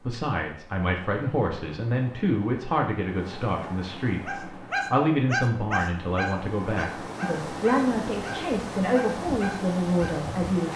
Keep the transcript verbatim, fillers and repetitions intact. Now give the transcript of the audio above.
Besides, I might frighten horses, and then, too, it's hard to get a good start from the streets. I'll leave it in some barn until I want to go back. The runner gave chase and overhauled the marauder as he was